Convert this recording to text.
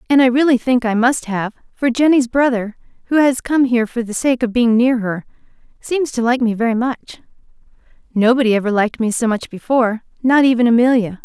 And I really think I must have, for Jenny's brother, who has come here for the sake of being near her, seems to like me very much. Nobody ever liked me so much before, not even Amelia.